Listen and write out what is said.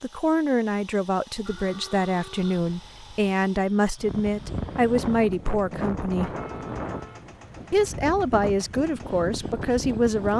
The coroner and I drove out to the bridge that afternoon, and I must admit, I was mighty poor company. His alibi is good, of course, because he was around